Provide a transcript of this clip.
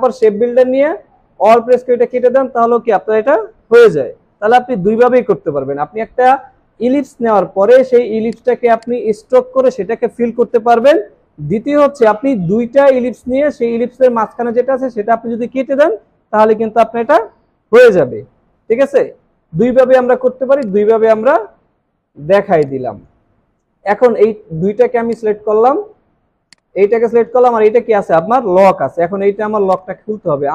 পর shape builder নিয়ে all press করে এটা কেটে দেন, তাহলে কি আপনার এটা হয়ে যায়। তাহলে আপনি দুইভাবেই করতে পারবেন। আপনি একটা ইলিপস নেওয়ার পরে সেই ইলিপসটাকে আপনি স্ট্রোক করে সেটাকে ফিল করতে পারবেন। দ্বিতীয় হচ্ছে আপনি দুইটা ইলিপস নিয়ে সেই ইলিপসের মাঝখানে যেটা আছে সেটা আপনি যদি কেটে দেন তাহলে কিন্তু আপনার এটা হয়ে যাবে। ঠিক আছে, দুইভাবে আমরা করতে পারি, দুইভাবে আমরা দেখাই দিলাম। এখন এই দুইটাকে আমি সিলেক্ট করলাম, এইটাকে সিলেক্ট করলাম, আর এইটা কি আছে আপনার লক আছে। এখন এইটা আমার লকটা খুলতে হবে।